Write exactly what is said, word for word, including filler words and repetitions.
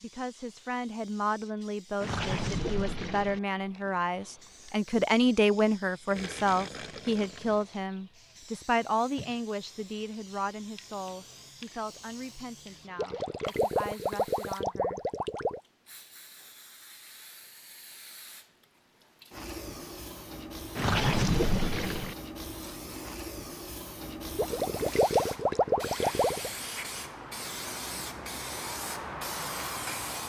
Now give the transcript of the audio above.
because his friend had maudlinly boasted that he was the better man in her eyes and could any day win her for himself, he had killed him. Despite all the anguish the deed had wrought in his soul, he felt unrepentant now as his eyes rested on her.